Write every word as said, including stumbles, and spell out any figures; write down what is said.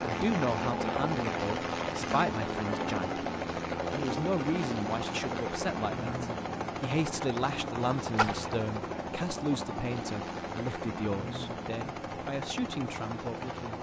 I do know how to handle a boat, despite my friend's giant, and there was no reason why she should have upset like that. He hastily lashed the lantern in the stern, cast loose the painter, and lifted the oars. Then, by a shooting tramp over the